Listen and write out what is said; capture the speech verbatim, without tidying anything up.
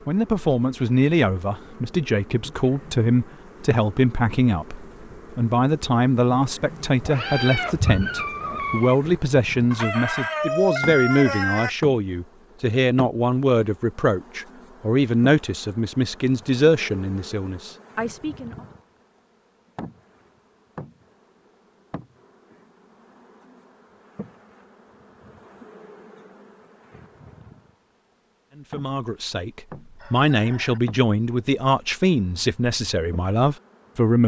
When the performance was nearly over, Mister Jacobs called to him to help him packing up, and by the time the last spectator had left the tent, the worldly possessions of Messer... It was very moving, I assure you, to hear not one word of reproach, or even notice of Miss Miskin's desertion in this illness. I speak in... And for Margaret's sake, my name shall be joined with the arch-fiend's, if necessary, my love, for removing